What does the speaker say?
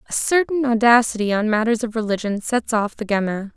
A certain audacity on matters of religion sets off the Gemma.